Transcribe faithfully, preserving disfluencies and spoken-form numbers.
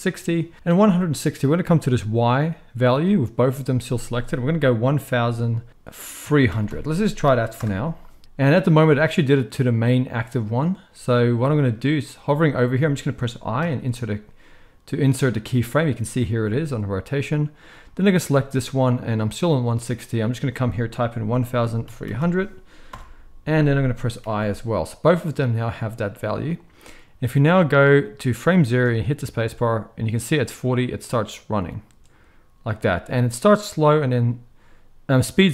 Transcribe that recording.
sixty, and one hundred sixty. We're going to come to this Y value with both of them still selected. We're going to go one thousand three hundred. Let's just try that for now. And at the moment, it actually did it to the main active one. So what I'm going to do is hovering over here, I'm just going to press I and insert a, to insert the keyframe. You can see here it is on the rotation. Then I'm going to select this one, and I'm still on one sixty. I'm just going to come here, type in one thousand three hundred, and then I'm going to press I as well. So both of them now have that value. If you now go to frame zero, you hit the spacebar, and you can see at forty, it starts running like that. And it starts slow, and then um, speeds